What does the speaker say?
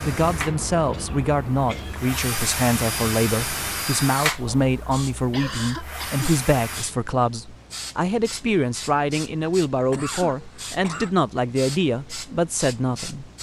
The gods themselves regard not a creature whose hands are for labor, whose mouth was made only for weeping, and whose back is for clubs. I had experienced riding in a wheelbarrow before, and did not like the idea, but said nothing.